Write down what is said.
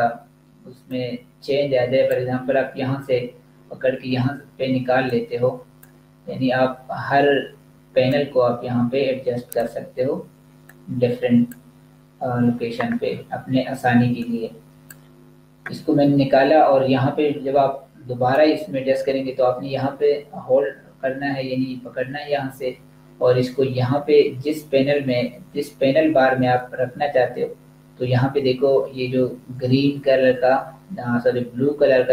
उसमें चेंज आ जाए। For example आप यहाँ से पकड़ के यहाँ पे निकाल लेते हो, यानी आप हर पैनल को आप यहाँ पे एडजस्ट कर सकते हो डिफरेंट लोकेशन पे अपने आसानी के लिए। इसको मैंने निकाला और यहाँ पे जब आप दोबारा इसमें एडजस्ट करेंगे तो आपने यहाँ पे होल्ड करना है, यानी पकड़ना है यहाँ से, और इसको यहाँ पे जिस पैनल बार में आप रखना चाहते हो, तो यहाँ पे देखो ये जो ग्रीन कलर का ब्लू कलर का